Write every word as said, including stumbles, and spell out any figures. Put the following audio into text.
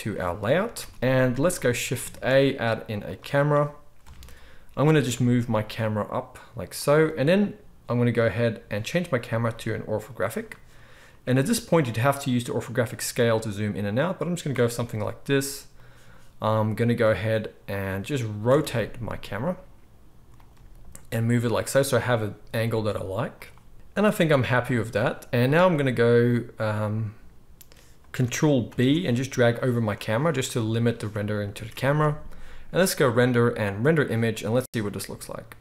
to our layout, and let's go Shift A, add in a camera. I'm going to just move my camera up like so, and then I'm going to go ahead and change my camera to an orthographic. And at this point, you'd have to use the orthographic scale to zoom in and out, but I'm just going to go with something like this. I'm going to go ahead and just rotate my camera and move it like so, so I have an angle that I like. And I think I'm happy with that. And now I'm going to go um, Control B and just drag over my camera just to limit the rendering to the camera. And let's go render and render image, and let's see what this looks like.